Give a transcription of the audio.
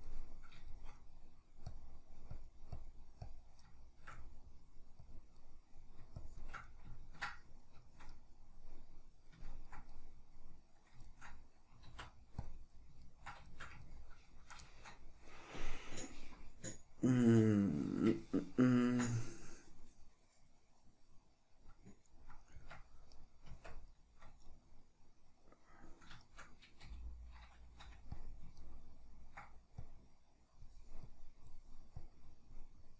(no speech)